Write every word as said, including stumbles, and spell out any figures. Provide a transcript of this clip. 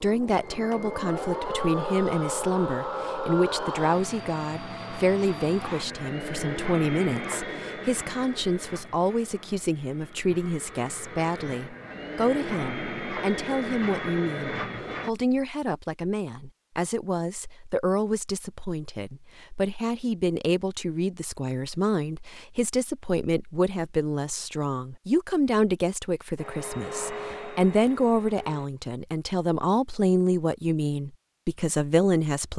During that terrible conflict between him and his slumber, in which the drowsy god fairly vanquished him for some twenty minutes, his conscience was always accusing him of treating his guests badly. Go to him and tell him what you mean, holding your head up like a man. As it was, the Earl was disappointed, but had he been able to read the squire's mind, his disappointment would have been less strong. You come down to Guestwick for the Christmas, and then go over to Allington and tell them all plainly what you mean, because a villain has played